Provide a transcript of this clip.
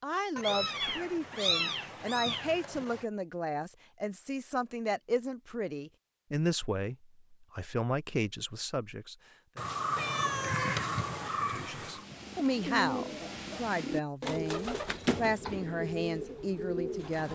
I love pretty things, and I hate to look in the glass and see something that isn't pretty. In this way, I fill my cages with subjects that Tell me how, cried Belvane, clasping her hands eagerly together.